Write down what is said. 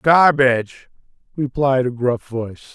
"Garbage," replied a gruff voice.